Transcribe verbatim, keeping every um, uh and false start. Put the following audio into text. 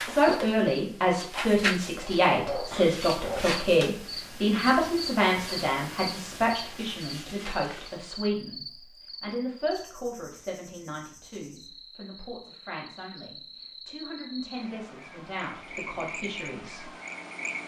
So early as thirteen sixty-eight, says Doctor Pelquet, the inhabitants of Amsterdam had dispatched fishermen to the coast of Sweden, and in the first quarter of seventeen ninety-two, from the ports of France only, two hundred ten vessels went out to the cod fisheries.